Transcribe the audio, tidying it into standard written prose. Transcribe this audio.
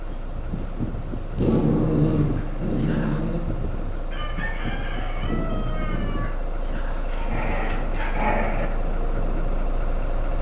(no speech)